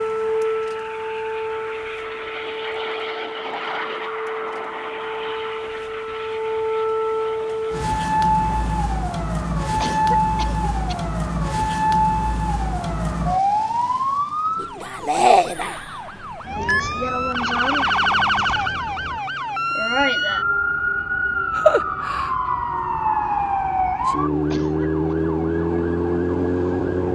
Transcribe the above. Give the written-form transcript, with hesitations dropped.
(no speech)